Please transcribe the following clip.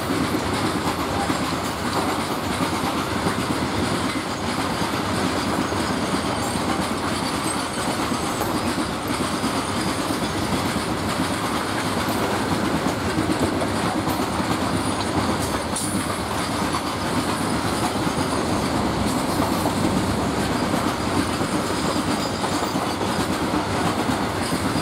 (no speech)